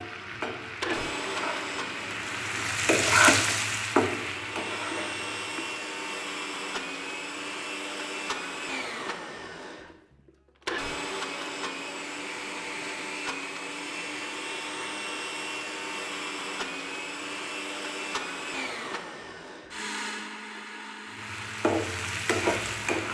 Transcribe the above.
(no speech)